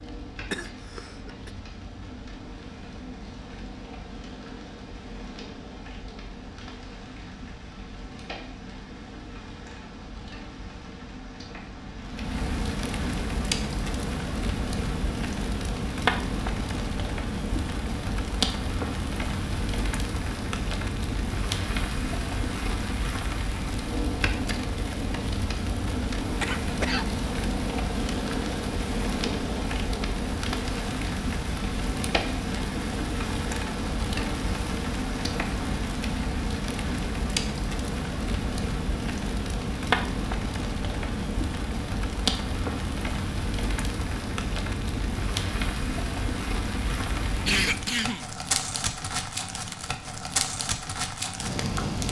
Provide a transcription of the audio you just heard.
(no speech)